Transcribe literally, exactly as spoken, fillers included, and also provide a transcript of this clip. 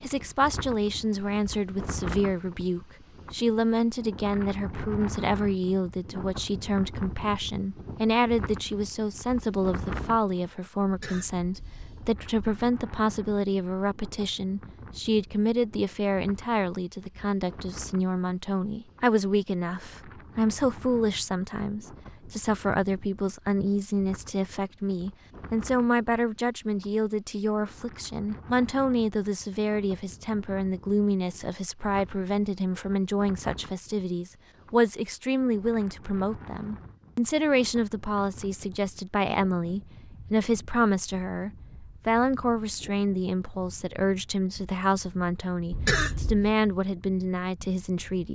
His expostulations were answered with severe rebuke. She lamented again that her prudence had ever yielded to what she termed compassion, and added that she was so sensible of the folly of her former consent that to prevent the possibility of a repetition, she had committed the affair entirely to the conduct of Signor Montoni. I was weak enough, I am so foolish sometimes, to suffer other people's uneasiness to affect me, and so my better judgment yielded to your affliction. Montoni, though the severity of his temper and the gloominess of his pride prevented him from enjoying such festivities, was extremely willing to promote them. Consideration of the policy suggested by Emily, and of his promise to her, Valancourt restrained the impulse that urged him to the house of Montoni to demand what had been denied to his entreaties.